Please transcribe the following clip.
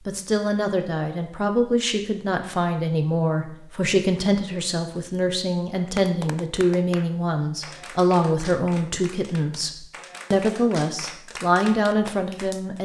But still another died, and probably she could not find any more, for she contented herself with nursing and tending the 2 remaining ones, along with her own 2 kittens. Nevertheless, lying down in front of him